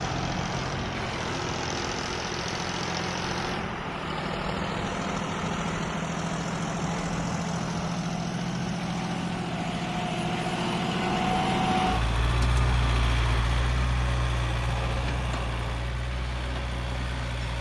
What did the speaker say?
(no speech)